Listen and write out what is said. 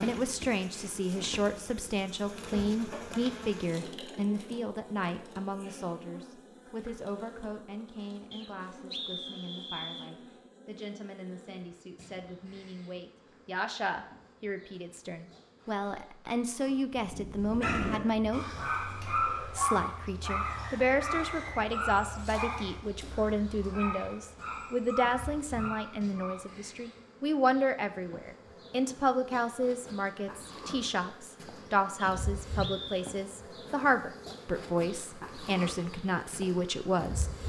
and it was strange to see his short, substantial, clean, neat figure in the field at night among the soldiers, with his overcoat and cane and glasses glistening in the firelight. The gentleman in the sandy suit said with meaning weight, "Yasha," he repeated sternly. "Well, and so you guessed it the moment you had my note? Sly creature." The barristers were quite exhausted by the heat which poured in through the windows, with the dazzling sunlight and the noise of the street. We wander everywhere, into public houses, markets, tea shops, doss houses, public places, the harbor. Bert voice. Anderson could not see which it was.